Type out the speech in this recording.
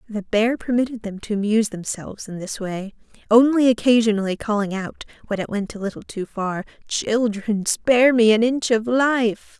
The bear permitted them to amuse themselves in this way, only occasionally calling out, when it went a little too far, "Children, spare me an inch of life!"